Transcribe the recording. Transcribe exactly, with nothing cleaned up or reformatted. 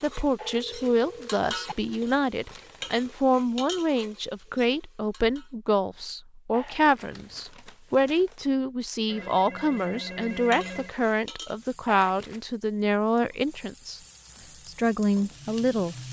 The porches will thus be united, and form one range of great open gulfs, or caverns, ready to receive all comers and direct the current of the crowd into the narrower entrance. Struggling a little